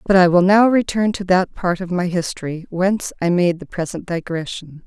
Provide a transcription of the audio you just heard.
But I will now return to that part of my history whence I made the present digression.